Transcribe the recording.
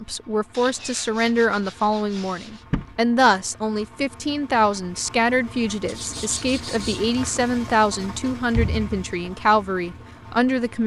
were forced to surrender on the following morning, and thus only 15,000 scattered fugitives escaped of the 87,200 infantry and cavalry under the command